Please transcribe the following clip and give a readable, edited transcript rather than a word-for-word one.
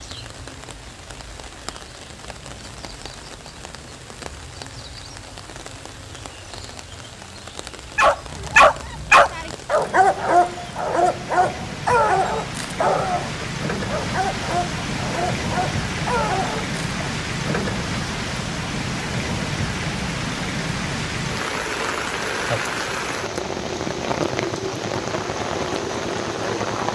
(no speech)